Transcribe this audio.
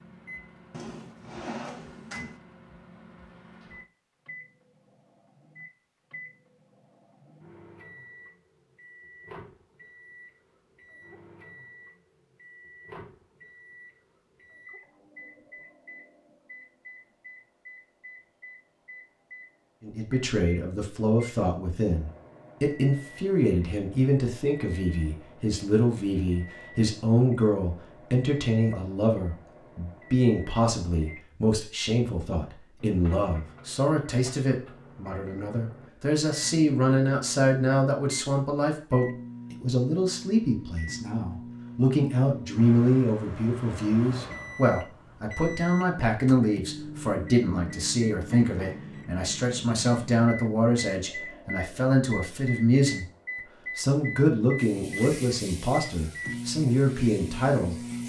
It betrayed of the flow of thought within. It infuriated him even to think of Vivi, his little Vivi, his own girl, entertaining a lover, being possibly, most shameful thought, in love. "Saw a taste of it," muttered another. "There's a sea running outside now that would swamp a lifeboat." It was a little sleepy place now, looking out dreamily over beautiful views. "Well, I put down my pack in the leaves, for I didn't like to see or think of it, and I stretched myself down at the water's edge, and I fell into a fit of musing. Some good-looking, worthless impostor, some European title,